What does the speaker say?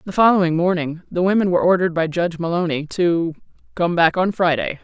The following morning, the women were ordered by Judge Maloney to come back on Friday.